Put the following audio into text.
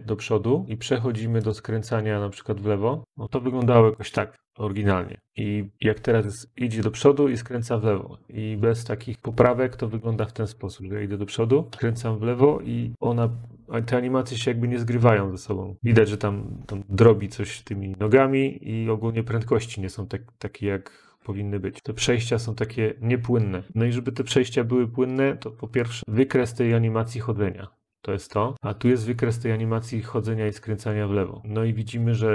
do przodu i przechodzimy do skręcania na przykład w lewo, no to wyglądało jakoś tak oryginalnie. I jak teraz idzie do przodu i skręca w lewo. I bez takich poprawek to wygląda w ten sposób, że ja idę do przodu, skręcam w lewo i te animacje się jakby nie zgrywają ze sobą. Widać, że tam drobi coś tymi nogami i ogólnie prędkości nie są takie jak powinny być. Te przejścia są takie niepłynne. No i żeby te przejścia były płynne, to po pierwsze wykres tej animacji chodzenia. To jest to. A tu jest wykres tej animacji chodzenia i skręcania w lewo. No i widzimy, że